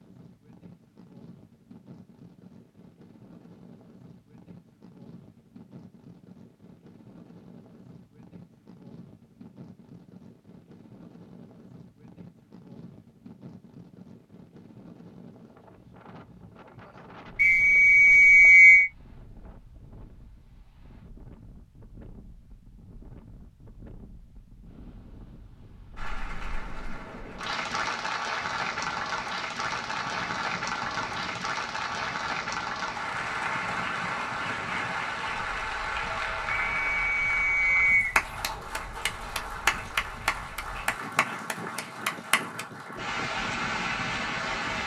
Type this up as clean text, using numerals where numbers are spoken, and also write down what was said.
(no speech)